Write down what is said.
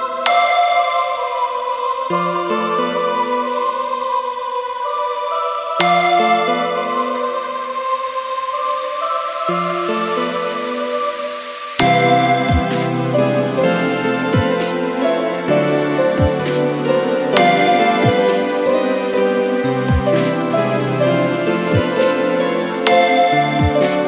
(no speech)